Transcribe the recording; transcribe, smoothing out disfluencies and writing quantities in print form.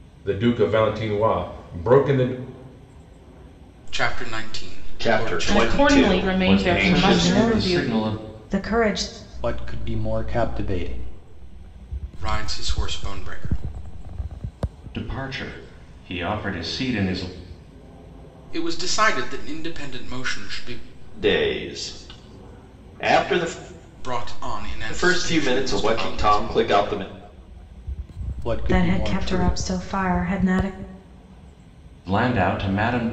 The Duke of Valentinois broke in the... Chapter 19. Chapter 22. And accordingly remained there for much interview. The courage... What could be more captivating? Rides his horse Bonebreaker. Departure. He offered his seat in his... It was decided that an independent motion should be... Days. After the... Brought on in the first few minutes of watching Tom click out the... What could that had kept her up so far had not... Landau to Madame...